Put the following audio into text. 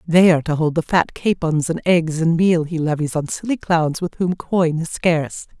They are to hold the fat capons and eggs and meal he levies on silly clowns with whom coin is scarce.